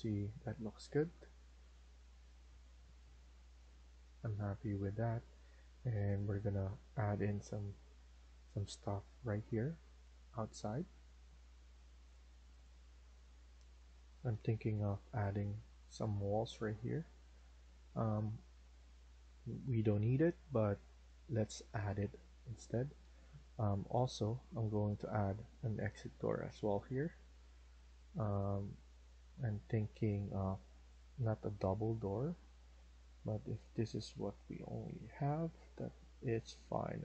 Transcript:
See, that looks good. I'm happy with that, and we're gonna add in some stuff right here outside. I'm thinking of adding some walls right here. We don't need it, but let's add it instead. Also, I'm going to add an exit door as well here. I'm thinking of not a double door, but if this is what we only have, that it's fine